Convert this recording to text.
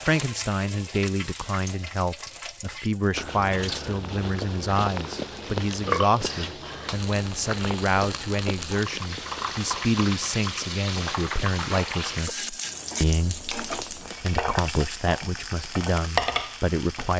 Frankenstein has daily declined in health, a feverish fire still glimmers in his eyes, but he is exhausted, and when suddenly roused to any exertion, he speedily sinks again into apparent lifelessness, and accomplish that which must be done, but it requires